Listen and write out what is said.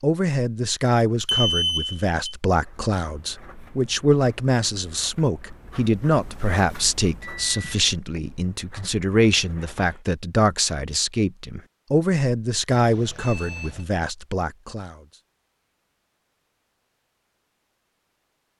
Overhead, the sky was covered with vast black clouds, which were like masses of smoke. He did not perhaps take sufficiently into consideration the fact that the dark side escaped him. Overhead, the sky was covered with vast black clouds.